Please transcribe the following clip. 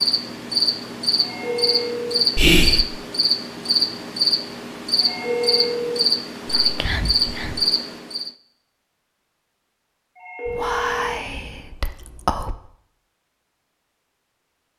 Wide open.